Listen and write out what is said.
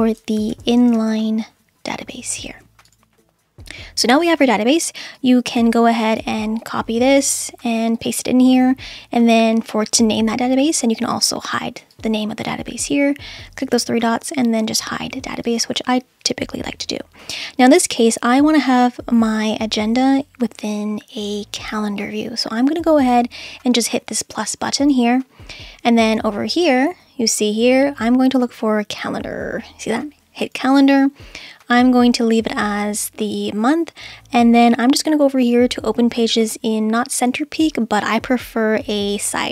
for the inline database here. So now we have our database. You can go ahead and copy this and paste it in here, and then to name that database, and you can also hide the name of the database here. Click those 3 dots and then just hide the database, which I typically like to do. Now in this case, I want to have my agenda within a calendar view. So I'm going to go ahead and just hit this plus button here. And then over here, you see here, I'm going to look for calendar. See that? Hit calendar. I'm going to leave it as the month, and then I'm just going to go over here to open pages in not center peak, but I prefer a side